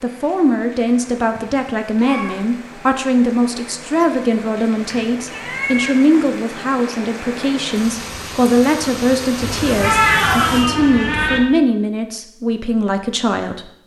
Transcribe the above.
The former danced about the deck like a madman, uttering the most extravagant rhodomontades, intermingled with howls and imprecations, while the latter burst into tears and continued for many minutes, weeping like a child.